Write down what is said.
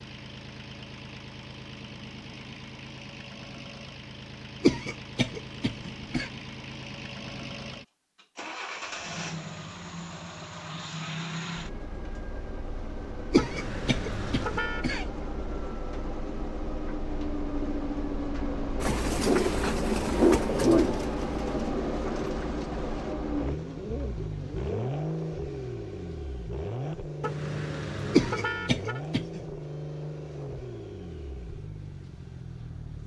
(no speech)